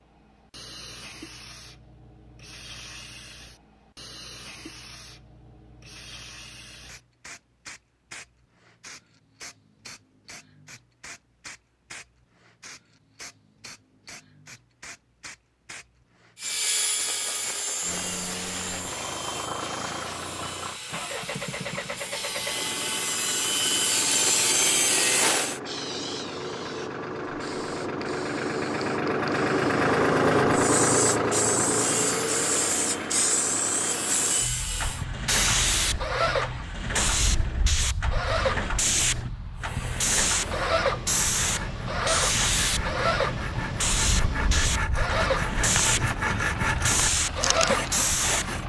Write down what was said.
(no speech)